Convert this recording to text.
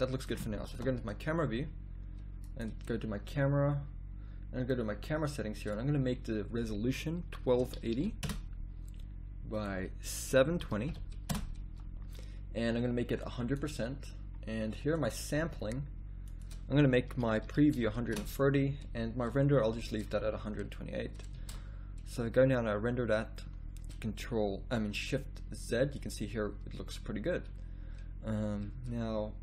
That looks good for now. So if I go into my camera view and go to my camera and go to my camera settings here, and I'm going to make the resolution 1280 by 720, and I'm going to make it 100%. And here my sampling, I'm going to make my preview 130, and my render I'll just leave that at 128. So I go down and I render that, Shift Z. You can see here it looks pretty good. Now